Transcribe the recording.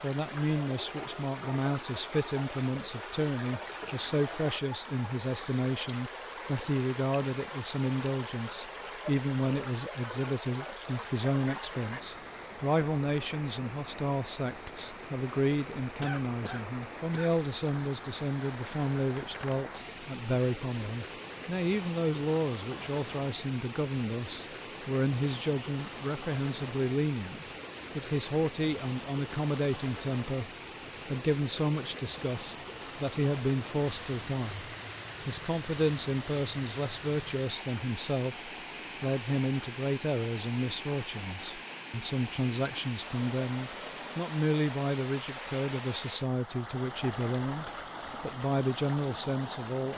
for that meanness which marked them out as fit implements of tyranny was so precious in his estimation that he regarded it with some indulgence, even when it was exhibited at his own expense. Rival nations and hostile sects have agreed in canonizing him. From the elder son was descended the family which dwelt at Berry Pomeroy. Nay, even those laws which authorized him to govern thus were in his judgment reprehensibly lenient, but his haughty and unaccommodating temper had given so much disgust that he had been forced to retire. His confidence in persons less virtuous than himself led him into great errors and misfortunes, and some transactions condemned, not merely by the rigid code of the society to which he belonged, but by the general sense of all